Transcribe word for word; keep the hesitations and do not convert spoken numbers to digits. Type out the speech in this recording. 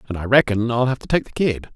and I reckon I'll have to take the kid.